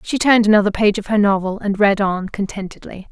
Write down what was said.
She turned another page of her novel and read on contentedly.